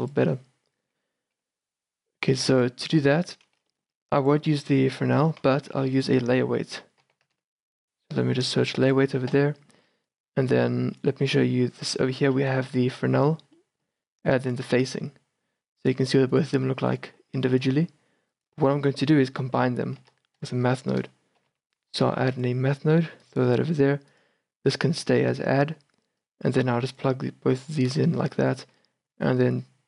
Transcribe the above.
little better. Okay, so to do that, I won't use the for now, but I'll use a layer weight. So let me just search layer weight over there, and then let me show you this. Over here we have the Fresnel and then the facing. So you can see what both of them look like individually. What I'm going to do is combine them with a math node. So I'll add a math node, throw that over there. This can stay as add, and then I'll just plug both of these in like that, and then